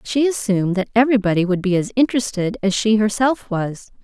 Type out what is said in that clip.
She assumed that everybody would be as interested as she herself was.